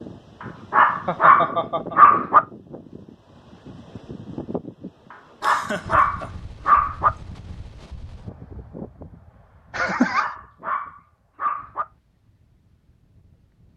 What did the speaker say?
(no speech)